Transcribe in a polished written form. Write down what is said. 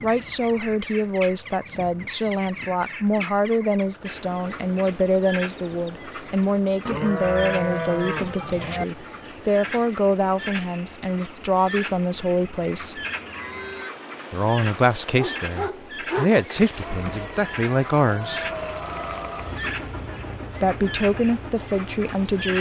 Right so heard he a voice that said, Sir Launcelot, more harder than is the stone, and more bitter than is the wood, and more naked and bare than is the leaf of the fig tree. Therefore go thou from hence, and withdraw thee from this holy place. They're all in a glass case there. And they had safety pins exactly like ours. That betokeneth the fig tree unto Jerusalem.